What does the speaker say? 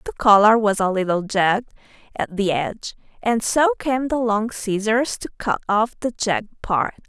The collar was a little jagged at the edge, and so came the long scissors to cut off the jagged part.